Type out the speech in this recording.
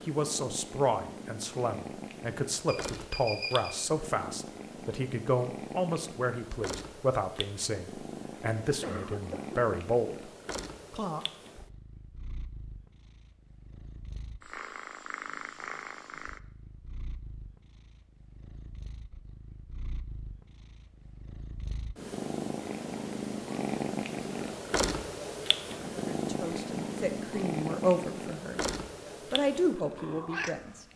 He was so spry and slender, and could slip through the tall grass so fast that he could go almost where he pleased without being seen, and this made him very bold. Clop. Toast and thick cream were over for her, but I do hope you will be friends.